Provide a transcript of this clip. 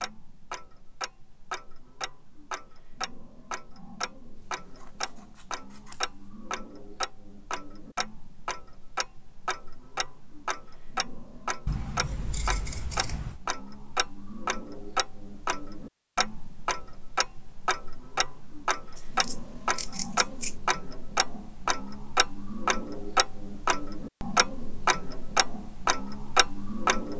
(no speech)